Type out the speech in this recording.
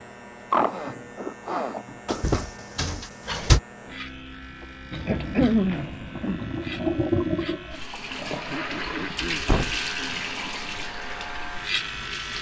(no speech)